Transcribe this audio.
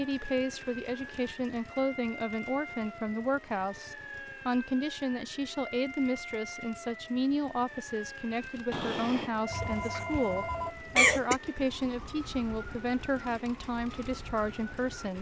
Society pays for the education and clothing of an orphan from the workhouse, on condition that she shall aid the mistress in such menial offices connected with her own house and the school, as her occupation of teaching will prevent her having time to discharge in person.